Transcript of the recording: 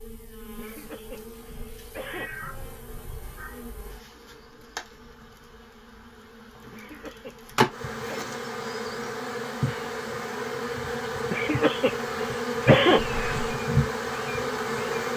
(no speech)